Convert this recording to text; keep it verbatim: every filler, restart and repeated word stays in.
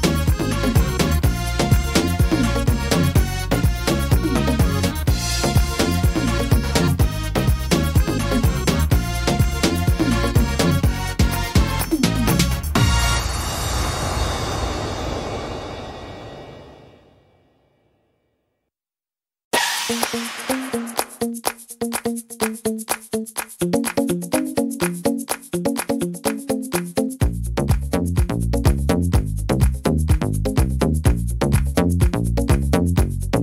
(no speech)